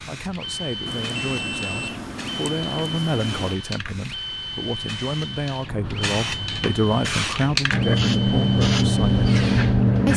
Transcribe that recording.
I cannot say that they enjoy themselves, for they are of a melancholy temperament, but what enjoyment they are capable of, they derive from crowding together in the pawnbroker's side entry.